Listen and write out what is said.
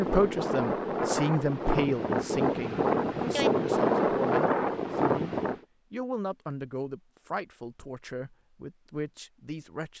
approaches them, seeing them pale and sinking. "Listen," resumes the woman, "you will not undergo the frightful torture with which these wretches